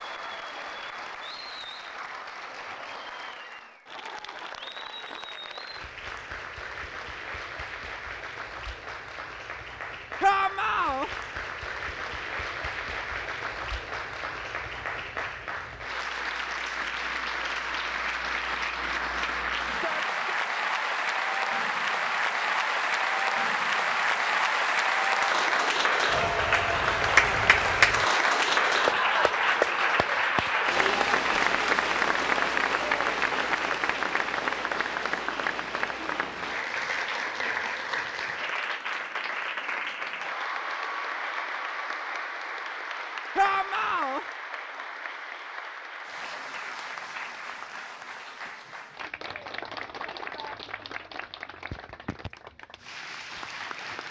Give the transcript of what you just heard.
Come on. Come on.